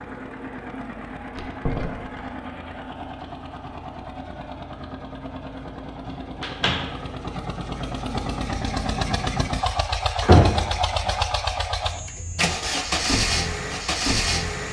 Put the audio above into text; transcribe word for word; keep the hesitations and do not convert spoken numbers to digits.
(no speech)